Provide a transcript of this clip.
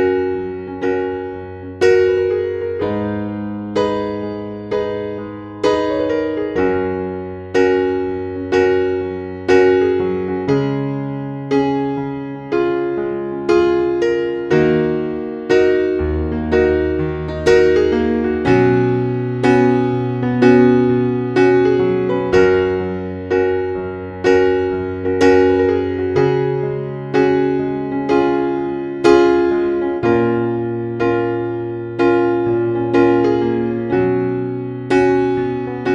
(no speech)